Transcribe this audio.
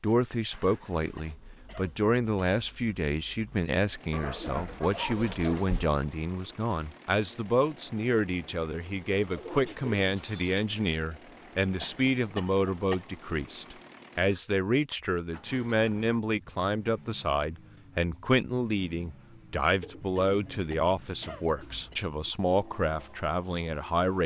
Dorothy spoke lightly, but during the last few days she'd been asking herself what she would do when John Dene was gone. As the boats neared each other, he gave a quick command to the engineer, and the speed of the motorboat decreased. As they reached her, the two men nimbly climbed up the side, and Quinton leading, dived below to the office of works of a small craft traveling at a high rate.